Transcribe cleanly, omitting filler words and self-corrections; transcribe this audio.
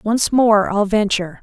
Once more I'll venture.